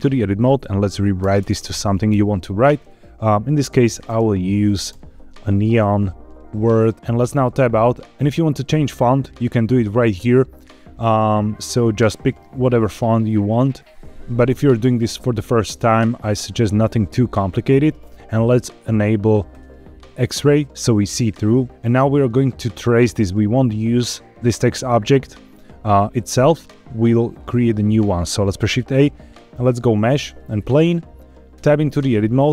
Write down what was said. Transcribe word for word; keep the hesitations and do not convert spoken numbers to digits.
to the edit mode and let's rewrite this to something you want to write. Um, in this case, I will use a neon word, and let's now tab out. And if you want to change font, you can do it right here. Um, so just pick whatever font you want. But if you're doing this for the first time, I suggest nothing too complicated. And let's enable X-ray so we see through. And now we're going to trace this. We won't use this text object uh, itself. We'll create a new one. So let's press Shift A and let's go mesh and plane. Tab into the edit mode.